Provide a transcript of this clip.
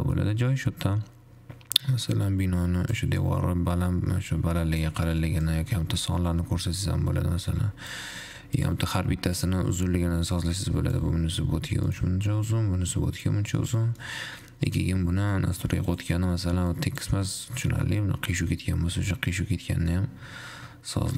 bo'ladi joy shu yerda. Masalan, binoni o'sha devori baland, shu balandligini yoki ham sonlarni ko'rsatsangiz ham bo'ladi. Masalan, yoki har bittasini uzunligini sozlasangiz bo'ladi. Bunisi bo'tga shuncha uzun, bunisi bo'tga buncha uzun. Lekin buni nasturga qo'yotgani masalan tekis emas, tushunarli. Qiyshuv ketgan bo'lsa, o'sha qiyshuv ketganini ham sozlab